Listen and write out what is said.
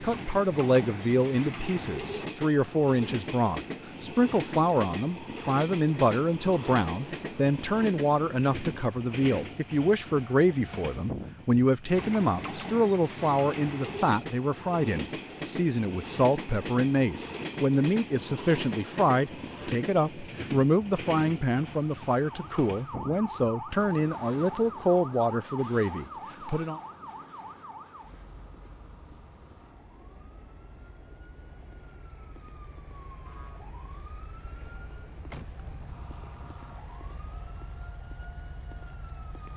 Cut part of a leg of veal into pieces, 3 or 4 inches broad. Sprinkle flour on them, fry them in butter until brown, then turn in water enough to cover the veal. If you wish for gravy for them, when you have taken them out, stir a little flour into the fat they were fried in. Season it with salt, pepper, and mace. When the meat is sufficiently fried, take it up. Remove the frying pan from the fire to cool. When so, turn in a little cold water for the gravy. Put it on.